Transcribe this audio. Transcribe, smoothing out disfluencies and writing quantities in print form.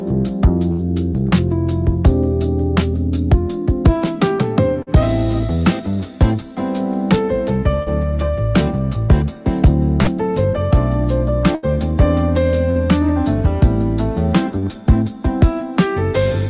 (no speech)